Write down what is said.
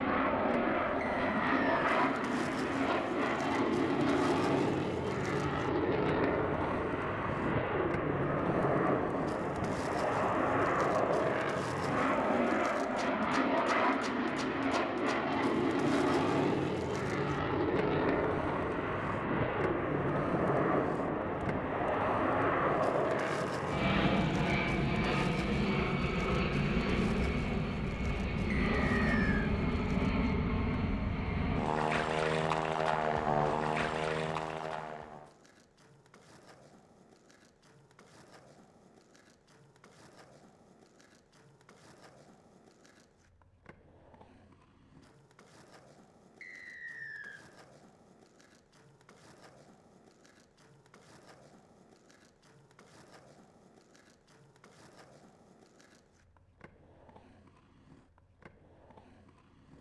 (no speech)